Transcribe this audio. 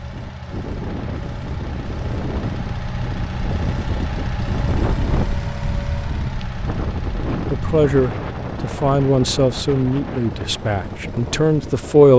The pleasure to find oneself so neatly dispatched, and turns the foil